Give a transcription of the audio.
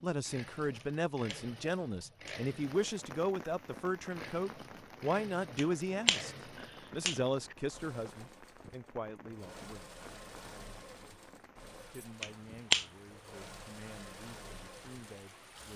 Let us encourage benevolence and gentleness, and if he wishes to go without the fur-trimmed coat, why not do as he asks? Mrs. Ellis kissed her husband and quietly left the room. Hidden by the anger, where he command the